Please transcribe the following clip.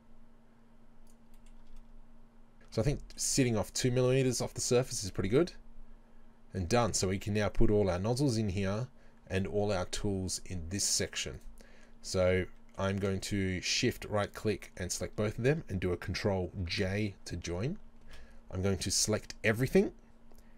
So I think sitting off 2 millimeters off the surface is pretty good. And done. So we can now put all our nozzles in here and all our tools in this section. So I'm going to shift right click and select both of them and do a Control J to join. I'm going to select everything